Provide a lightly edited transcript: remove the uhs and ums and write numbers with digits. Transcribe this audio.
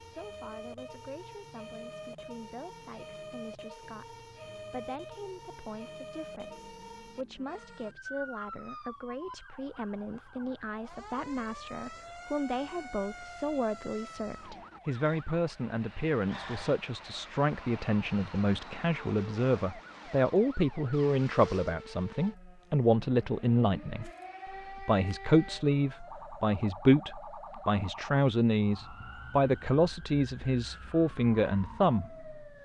So far, there was a great resemblance between Bill Sikes and Mr. Scott, but then came the point of difference, which must give to the latter a great preeminence in the eyes of that master whom they had both so worthily served. His very person and appearance were such as to strike the attention of the most casual observer. They are all people who are in trouble about something, and want a little enlightening. By his coat sleeve, by his boot, by his trouser knees, by the callosities of his forefinger and thumb,